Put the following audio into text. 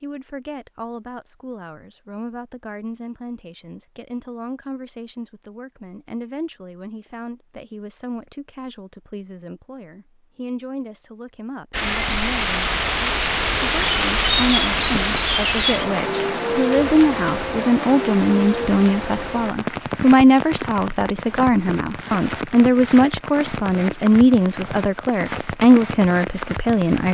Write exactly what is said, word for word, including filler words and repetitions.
He would forget all about school hours, roam about the gardens and plantations, get into long conversations with the workmen, and eventually, when he found that he was somewhat too casual to please his employer, he enjoined us to look him up and let him know when he was on it with him, I forget which, who lived in the house, was an old woman named Doña Pascuala, whom I never saw without a cigar in her mouth once, and there was much correspondence and meetings with other clerics, Anglican or Episcopalian, I